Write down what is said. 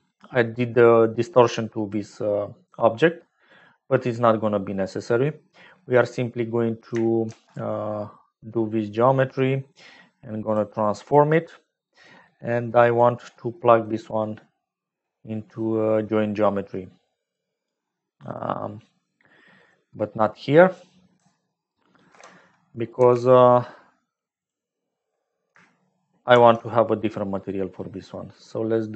I did the distortion to this object, but it's not going to be necessary. We are simply going to do this geometry and going to transform it, and I want to plug this one into join geometry, but not here, because I want to have a different material for this one. So let's